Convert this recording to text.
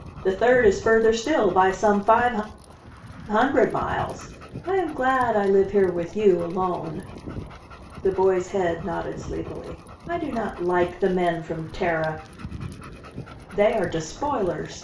The third is further still by some 500 miles. I am glad I live here with you alone." The boy's head nodded sleepily. "I do not like the men from Terra. They are despoilers.